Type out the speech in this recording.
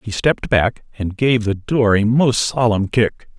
He stepped back and gave the door a most solemn kick.